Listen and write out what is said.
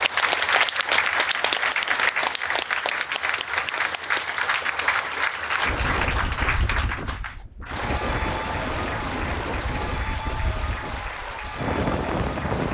(no speech)